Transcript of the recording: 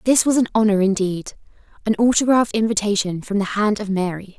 This was an honor indeed, an autographed invitation from the hand of Mary.